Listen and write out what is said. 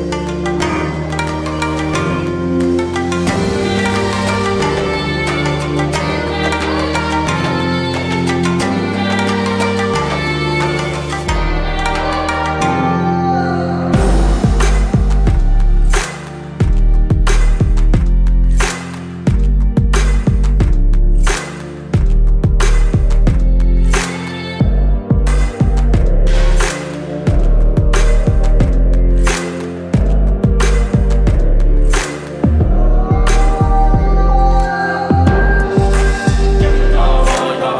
(no speech)